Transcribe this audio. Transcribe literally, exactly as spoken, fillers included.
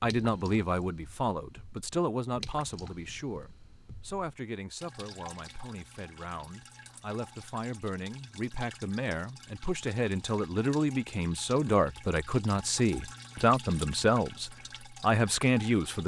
I did not believe I would be followed, but still it was not possible to be sure. So after getting supper while my pony fed round, I left the fire burning, repacked the mare, and pushed ahead until it literally became so dark that I could not see, without them themselves. I have scant use for the